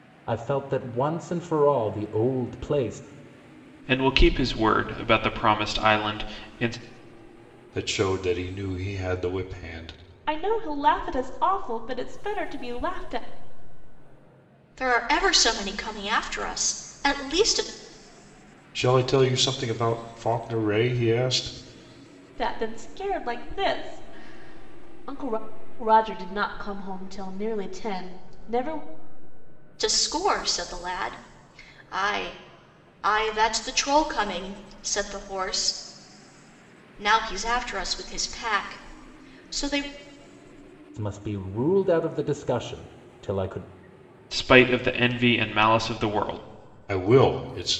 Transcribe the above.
I felt that once and for all the old place, and will keep his word about the promised island, and that showed that he knew he had the whip hand. I know he'll laugh at us awful, but it's better to be laughed at. There are ever so many coming after us. At least Shall I tell you something about Faulkner Ray? He asked. That been scared like this. Uncle Roger did not come home till nearly 10. Never to score, said the lad. Aye, that's the troll coming, said the horse. Now he's after us with his pack. So they must be ruled out of the discussion till I could. Spite of the envy and malice of the world. I will. It's